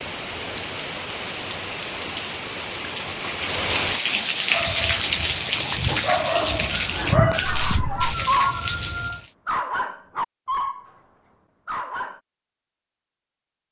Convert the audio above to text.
(no speech)